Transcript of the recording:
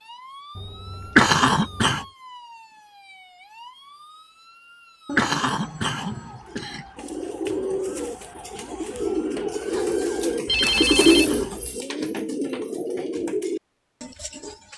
(no speech)